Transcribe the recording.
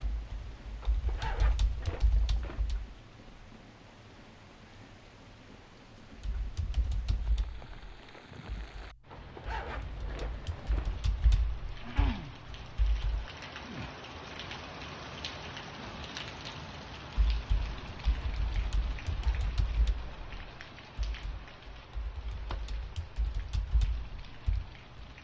(no speech)